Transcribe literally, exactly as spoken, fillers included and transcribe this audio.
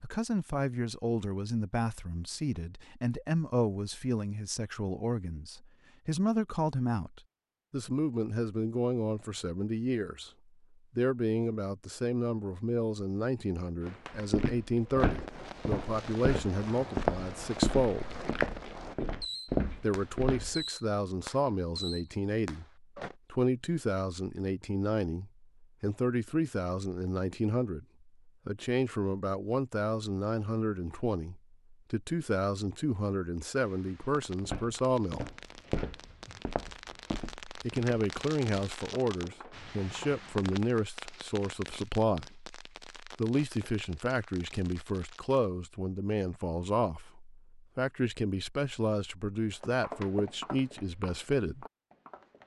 A cousin five years older was in the bathroom, seated, and M O was feeling his sexual organs. His mother called him out. This movement has been going on for seventy years, there being about the same number of males in nineteen hundred as in eighteen thirty. The population had multiplied sixfold. There were twenty-six thousand sawmills in eighteen eighty, twenty-two thousand in eighteen ninety, and thirty-three thousand in nineteen hundred, a change from about one thousand nine hundred twenty to two thousand two hundred seventy persons per sawmill. It can have a clearinghouse for orders and ship from the nearest source of supply. The least efficient factories can be first closed when demand falls off. Factories can be specialized to produce that for which each is best fitted.